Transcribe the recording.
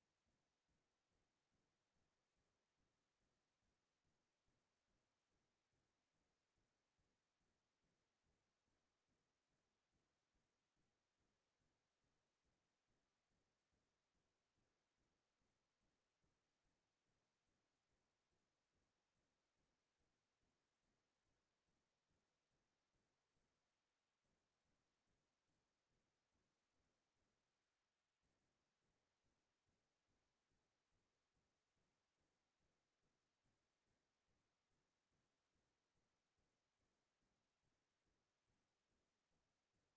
(no speech)